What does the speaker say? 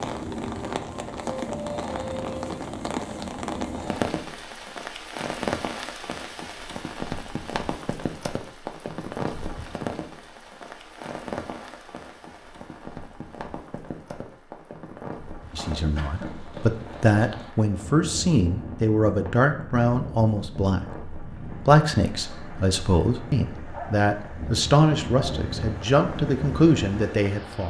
These are not. But that, when first seen, they were of a dark brown, almost black. Black snakes, I suppose. That astonished rustics had jumped to the conclusion that they had fallen.